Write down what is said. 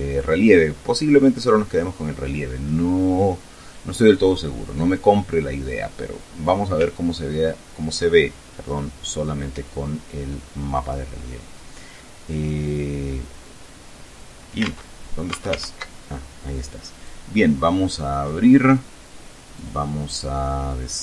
relieve. Posiblemente solo nos quedemos con el relieve. No estoy del todo seguro. No me compre la idea, pero vamos a ver cómo se ve solamente con el mapa de relieve. ¿Y dónde estás? Ah, ahí estás. Bien, vamos a abrir. Vamos a